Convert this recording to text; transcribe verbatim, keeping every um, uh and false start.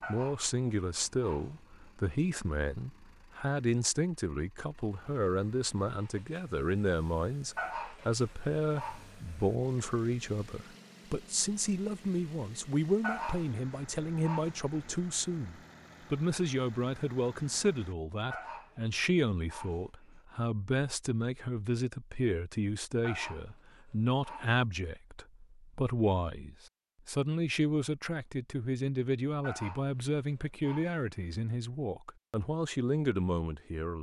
More singular still, the Heath-men had instinctively coupled her and this man together in their minds as a pair born for each other. But since he loved me once, we will not pain him by telling him my trouble too soon. But Missus Yeobright had well considered all that, and she only thought how best to make her visit appear to Eustacia not abject, but wise. Suddenly she was attracted to his individuality by observing peculiarities in his walk, and while she lingered a moment here